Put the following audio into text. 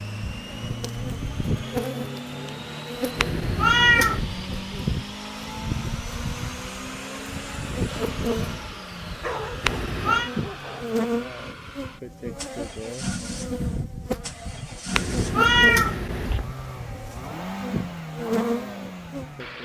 Protect